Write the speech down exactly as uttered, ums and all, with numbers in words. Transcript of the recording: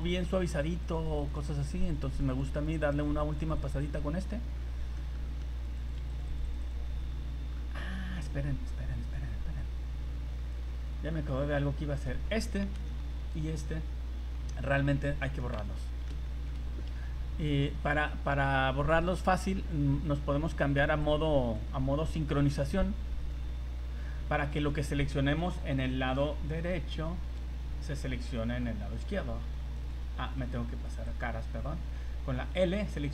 bien suavizadito o cosas así. Entonces me gusta a mí darle una última pasadita con este. Ah, esperen, esperen, esperen, esperen. Ya me acabo de ver algo que iba a hacer. Este y este realmente hay que borrarlos. Eh, para, para borrarlos fácil nos podemos cambiar a modo, a modo sincronización, para que lo que seleccionemos en el lado derecho se seleccione en el lado izquierdo. Ah, me tengo que pasar a caras, perdón. Con la L selecciono